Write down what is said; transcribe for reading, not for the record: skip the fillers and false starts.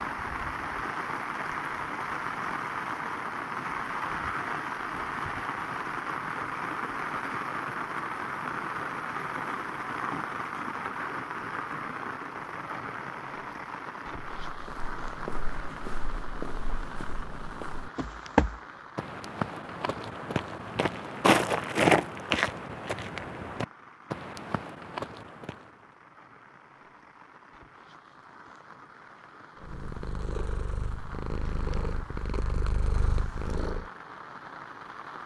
(no speech)